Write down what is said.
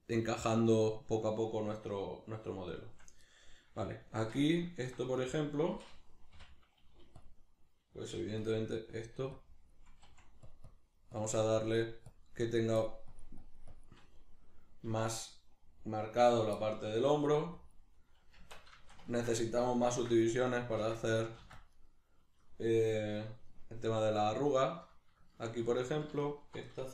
encajando poco a poco nuestro modelo. Vale, aquí esto por ejemplo, pues evidentemente esto vamos a darle que tenga más marcado la parte del hombro. Necesitamos más subdivisiones para hacer el tema de la arruga. Aquí por ejemplo esta